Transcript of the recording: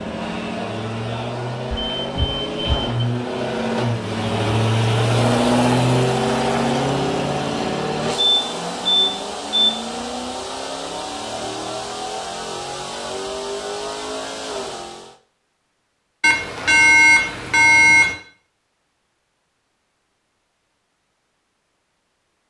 (no speech)